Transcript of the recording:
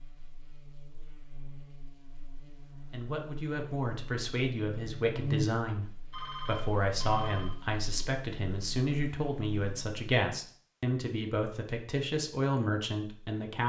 And what would you have more to persuade you of his wicked design? Before I saw him, I suspected him as soon as you told me you had such a guest, him to be both the fictitious oil merchant and the